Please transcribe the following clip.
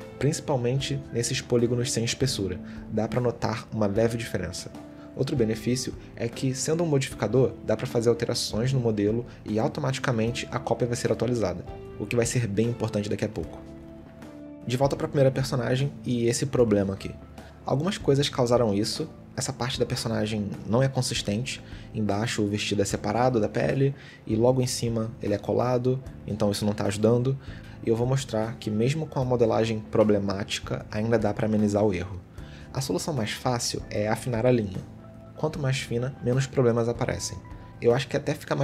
principalmente nesses polígonos sem espessura, dá para notar uma leve diferença. Outro benefício é que, sendo um modificador, dá para fazer alterações no modelo e automaticamente a cópia vai ser atualizada, o que vai ser bem importante daqui a pouco. De volta para a primeira personagem e esse problema aqui. Algumas coisas causaram isso. Essa parte da personagem não é consistente, embaixo o vestido é separado da pele e logo em cima ele é colado, então isso não está ajudando. E eu vou mostrar que mesmo com a modelagem problemática, ainda dá para amenizar o erro. A solução mais fácil é afinar a linha. Quanto mais fina, menos problemas aparecem. Eu acho que até fica mais